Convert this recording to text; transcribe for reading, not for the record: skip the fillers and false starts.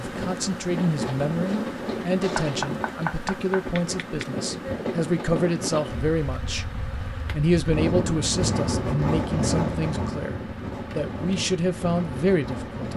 concentrating his memory and attention on particular points of business, has recovered itself very much, and he has been able to assist us in making some things clear that we should have found very difficult